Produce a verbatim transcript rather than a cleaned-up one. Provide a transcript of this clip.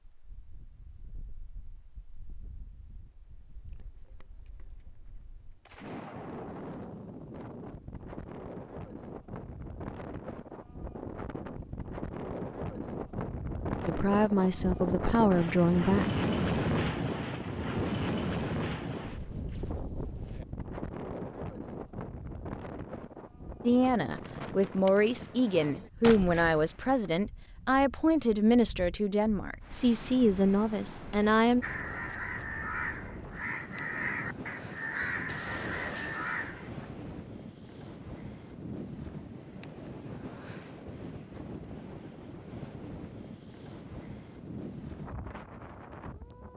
Deprive myself of the power of drawing back. Indiana, with Maurice Egan, whom, when I was president, I appointed minister to Denmark. C C is a novice, and I am...